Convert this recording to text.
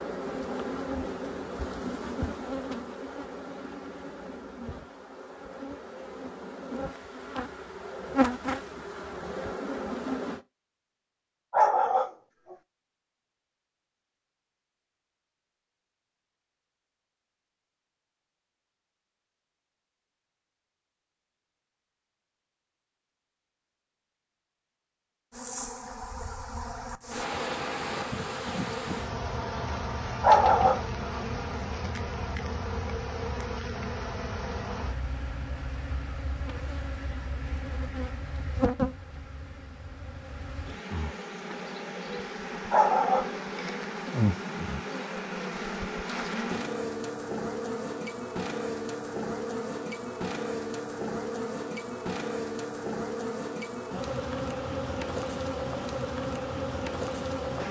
(no speech)